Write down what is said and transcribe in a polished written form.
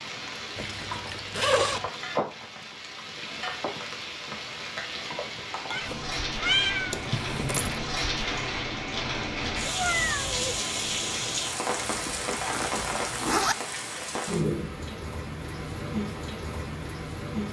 (no speech)